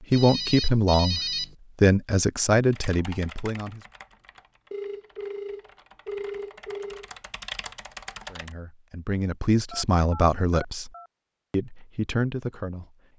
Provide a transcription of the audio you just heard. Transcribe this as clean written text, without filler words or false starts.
He won't keep him long." Then, as excited Teddy began pulling on his her and bringing a pleased smile about her lips, he turned to the Colonel